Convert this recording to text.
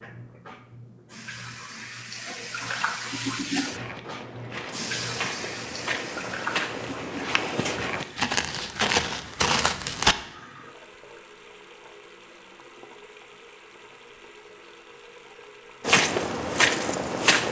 (no speech)